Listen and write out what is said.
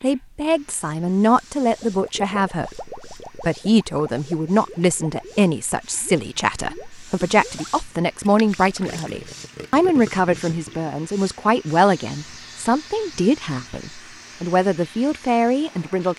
They begged Simon not to let the butcher have her, but he told them he would not listen to any such silly chatter, and for Jack to be off the next morning bright and early. Simon recovered from his burns and was quite well again. Something did happen, and whether the field fairy and Brindle